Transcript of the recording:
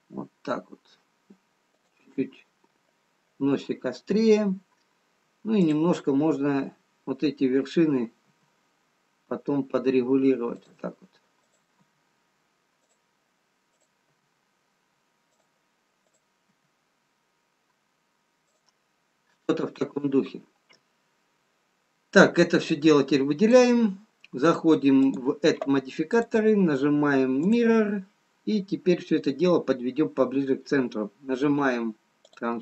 Вот так вот. Чуть-чуть носик острее. Ну и немножко можно вот эти вершины потом подрегулировать. Вот так вот. Что-то в таком духе. Так, это все дело теперь выделяем. Заходим в Add модификаторы, нажимаем Mirror. И теперь все это дело подведем поближе к центру. Нажимаем